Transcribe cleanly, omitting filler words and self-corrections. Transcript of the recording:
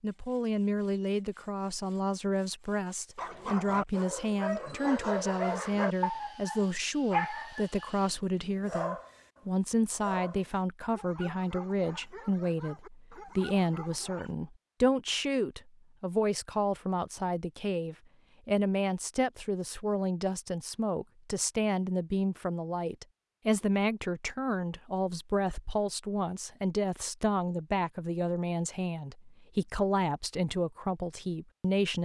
Napoleon merely laid the cross on Lazarev's breast and, dropping his hand, turned towards Alexander as though sure that the cross would adhere there. Once inside, they found cover behind a ridge and waited. The end was certain. "Don't shoot!" a voice called from outside the cave, and a man stepped through the swirling dust and smoke to stand in the beam from the light. As the magter turned, Ulf's breath pulsed once, and death stung the back of the other man's hand. He collapsed into a crumpled heap. The nation